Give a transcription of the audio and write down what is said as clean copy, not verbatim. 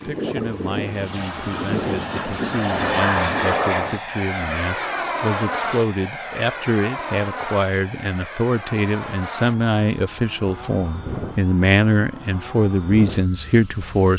fiction of my having prevented the pursuit of England after the victory of Manassas was exploded after it had acquired an authoritative and semi-official form in the manner and for the reasons heretofore